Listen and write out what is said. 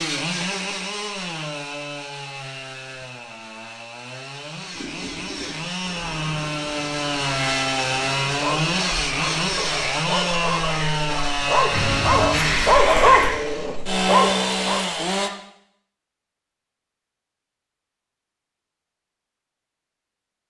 (no speech)